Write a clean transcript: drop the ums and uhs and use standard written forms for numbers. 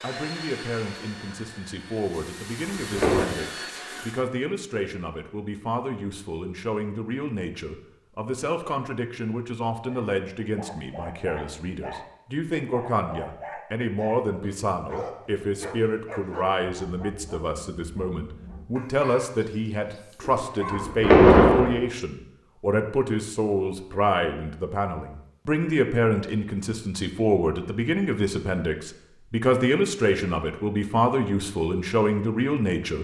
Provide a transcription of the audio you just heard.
I bring the apparent inconsistency forward at the beginning of this appendix, because the illustration of it will be farther useful in showing the real nature of the self-contradiction which is often alleged against me by careless readers. Do you think Orcagna, any more than Pisano, if his spirit could rise in the midst of us at this moment, would tell us that he had trusted his fate to foliation, or had put his soul's pride into the paneling? Bring the apparent inconsistency forward at the beginning of this appendix, because the illustration of it will be farther useful in showing the real nature